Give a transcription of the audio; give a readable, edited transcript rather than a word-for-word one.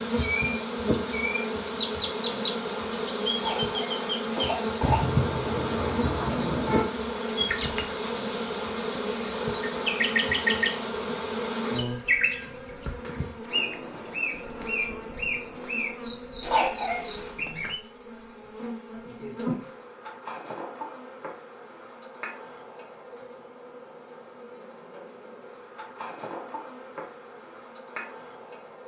(no speech)